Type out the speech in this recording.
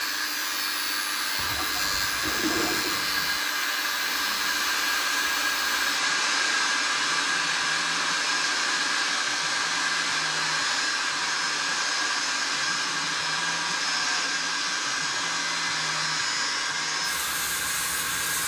(no speech)